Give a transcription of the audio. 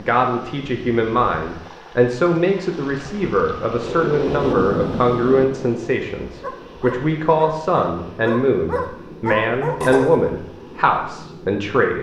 God will teach a human mind, and so makes it the receiver of a certain number of congruent sensations, which we call sun and moon, man and woman, house and trade.